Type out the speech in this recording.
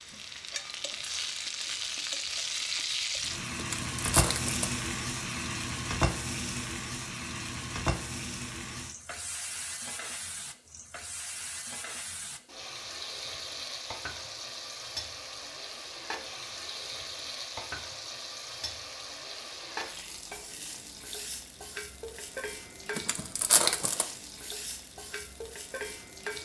(no speech)